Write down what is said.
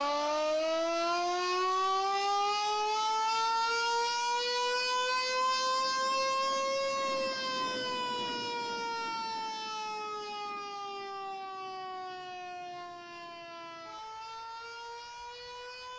(no speech)